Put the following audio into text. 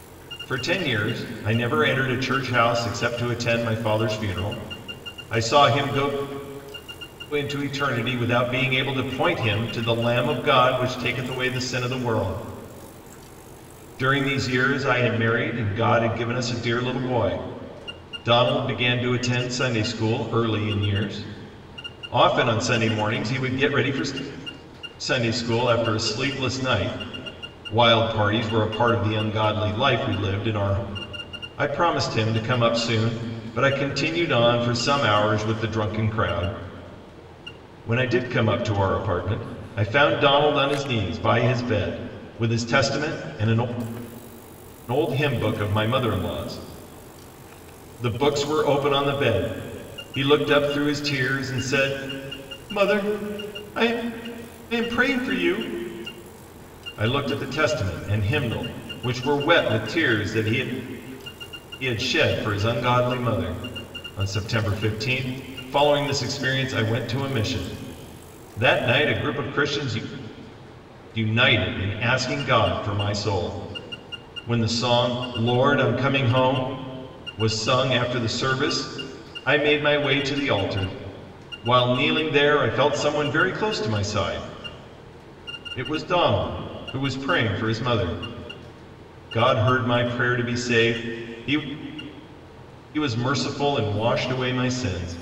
For 10 years, I never entered a church house except to attend my father's funeral. I saw him go into eternity without being able to point him to the Lamb of God which taketh away the sin of the world. During these years I had married, and God had given us a dear little boy. Donald began to attend Sunday school early in years. Often on Sunday mornings he would get ready for Sunday school after a sleepless night. Wild parties were a part of the ungodly life we lived in our home. I promised him to come up soon, but I continued on for some hours with the drunken crowd. When I did come up to our apartment, I found Donald on his knees by his bed, with his Testament and an old hymn book of my mother-in-law's. The books were open on the bed. He looked up through his tears and said, "Mother, I am praying for you." I looked at the Testament and hymnal, which were wet with tears that he had shed for his ungodly mother. On September 15th, following this experience, I went to a mission. That night, a group of Christians united in asking God for my soul. When the song, "Lord, I'm Coming Home," was sung after the service, I made my way to the altar. While kneeling there, I felt someone very close to my side. It was Donald, who was praying for his mother. God heard my prayer to be saved. He was merciful and washed away my sins.